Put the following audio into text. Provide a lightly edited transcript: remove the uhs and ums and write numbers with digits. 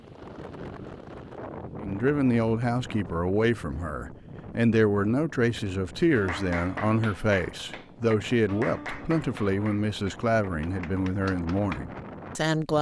driven the old housekeeper away from her, and there were no traces of tears then on her face, though she had wept plentifully when Mrs. Clavering had been with her in the morning.